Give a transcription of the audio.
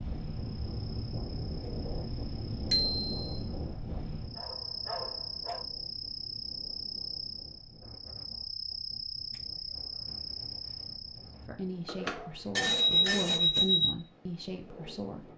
For any shape or sort of war with anyone, any shape or sort